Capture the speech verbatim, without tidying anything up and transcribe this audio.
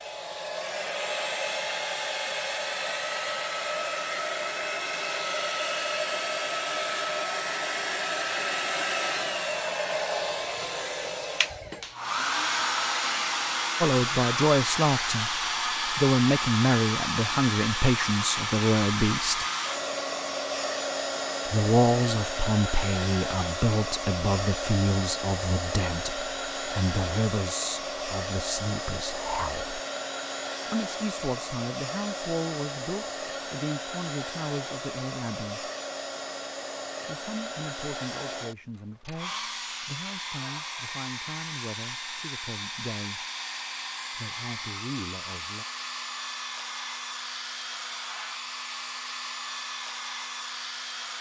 followed by joyous laughter. They were making merry at the hungry impatience of the royal beast. The walls of Pompeii are built above the fields of the dead and the rivers of the sleepless hell. On its eastward side, the house wall was built against one of the towers of the old abbey. With some unimportant alterations and repairs, the house stands, defying time and weather, to the present day. The happy wheel of life.